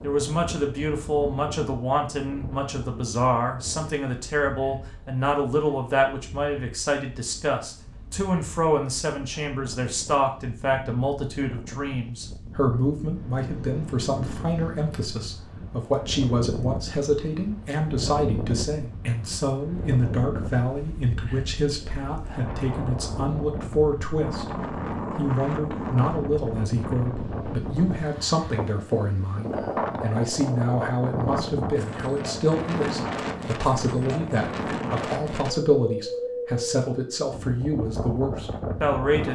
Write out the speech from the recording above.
There was much of the beautiful, much of the wanton, much of the bizarre, something of the terrible, and not a little of that which might have excited disgust. To and fro in the 7 chambers there stalked, in fact, a multitude of dreams. Her movement might have been for some finer emphasis of what she was at once hesitating and deciding to say. And so, in the dark valley into which his path had taken its unlooked-for twist, he wondered not a little as he groped, but you had something therefore in mind, and I see now how it must have been, how it still is, the possibility that, of all possibilities, has settled itself for you as the worst. Bell rated